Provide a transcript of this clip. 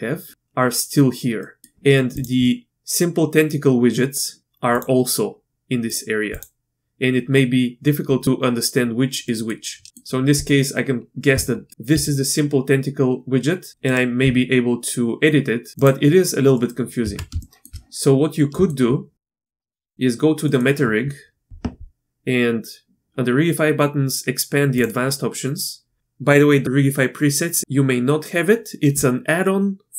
dev are still here. And the simple tentacle widgets are also in this area. And it may be difficult to understand which is which. So in this case, I can guess that this is the simple tentacle widget, and I may be able to edit it, but it is a little bit confusing. So what you could do is go to the meta rig and under Rigify buttons, expand the advanced options. By the way, the Rigify presets, you may not have it. It's an add-on